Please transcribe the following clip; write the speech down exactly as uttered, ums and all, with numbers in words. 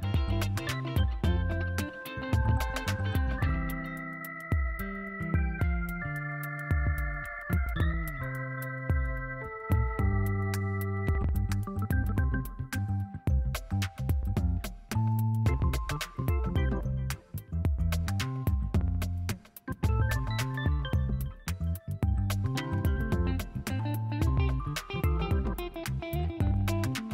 (no speech)